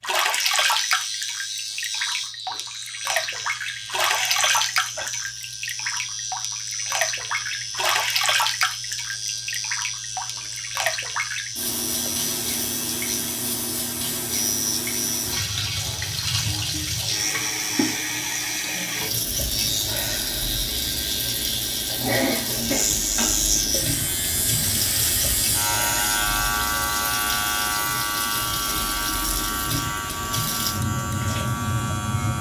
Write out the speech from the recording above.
(no speech)